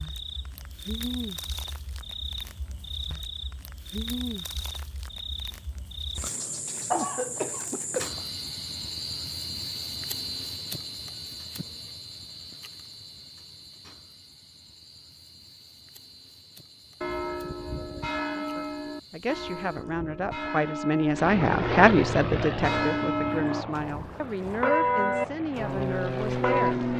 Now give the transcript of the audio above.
I guess you haven't rounded up quite as many as I have you? Said the detective with a grim smile. Every nerve and sinew of a nerve was there.